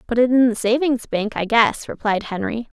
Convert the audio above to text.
"Put it in the savings bank, I guess," replied Henry.